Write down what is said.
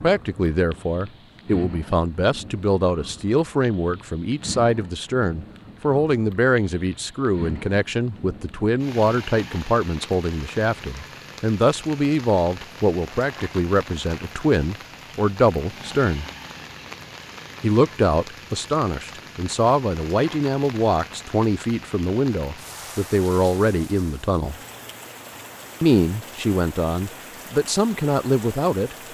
Practically, therefore, it will be found best to build out a steel framework from each side of the stern for holding the bearings of each screw in connection with the twin watertight compartments holding the shafting, and thus will be evolved what will practically represent a twin or double stern. He looked out, astonished, and saw by the white enameled walks 20 feet from the window that they were already in the tunnel. "Mean," she went on, "that some cannot live without it,